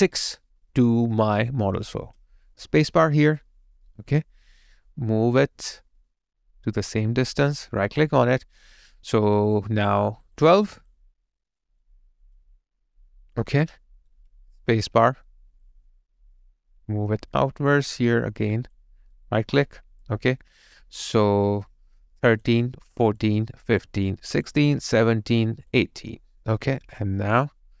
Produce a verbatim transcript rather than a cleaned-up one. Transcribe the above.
six to my models flow. Spacebar here, okay, move it to the same distance, right click on it. So now twelve, okay, spacebar, move it outwards here again, right click, okay. So thirteen, fourteen, fifteen, sixteen, seventeen, eighteen, okay. And now